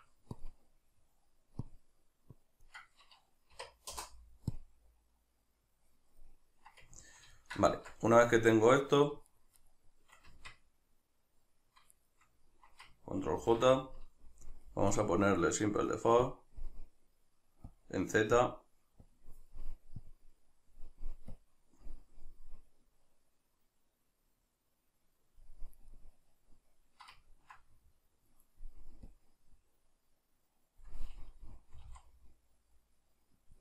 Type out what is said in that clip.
Vale, una vez que tengo esto, control J, vamos a ponerle simple default en Z.